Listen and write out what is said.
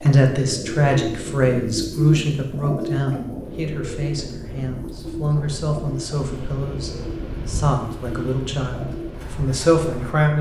And at this tragic phrase, Grushenka broke down, hid her face in her hands, flung herself on the sofa pillows, sobbed like a little child. From the sofa and crammed